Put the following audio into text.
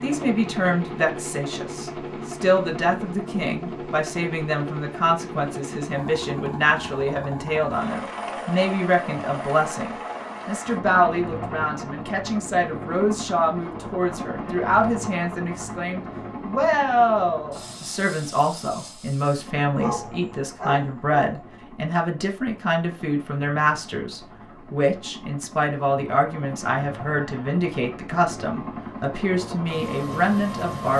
These may be termed vexatious. Still, the death of the king, by saving them from the consequences his ambition would naturally have entailed on him, may be reckoned a blessing. Mr. Bowley looked round him, and catching sight of Rose Shaw moved towards her, threw out his hands and exclaimed, "Well!" The servants also, in most families, eat this kind of bread, and have a different kind of food from their masters, which, in spite of all the arguments I have heard to vindicate the custom, appears to me a remnant of barbarism.